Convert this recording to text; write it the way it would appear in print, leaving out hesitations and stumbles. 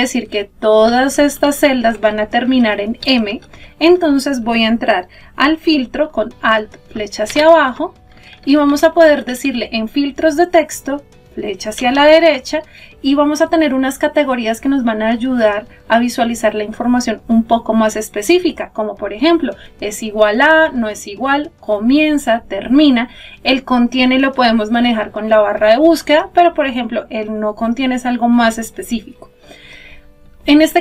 decir que todas estas celdas van a terminar en M, entonces voy a entrar al filtro con Alt, flecha hacia abajo, y vamos a poder decirle en filtros de texto, flecha hacia la derecha, y vamos a tener unas categorías que nos van a ayudar a visualizar la información un poco más específica, como por ejemplo, es igual a, no es igual, comienza, termina. El contiene lo podemos manejar con la barra de búsqueda, pero por ejemplo, el no contiene es algo más específico. En este